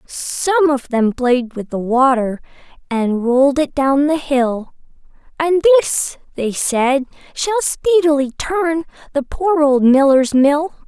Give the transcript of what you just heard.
Some of them played with the water and rolled it down the hill. "And this," they said, "shall speedily turn the poor old miller's mill